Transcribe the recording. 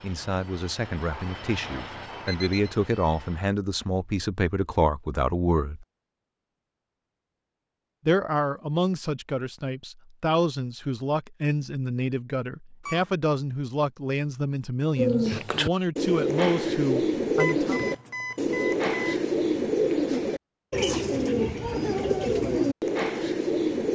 Inside was a second wrapping of tissue, and Vivier took it off and handed the small piece of paper to Clark without a word. There are, among such gutter snipes, thousands whose luck ends in the native gutter, half a dozen whose luck lands them into millions, one or two at most who, on the top...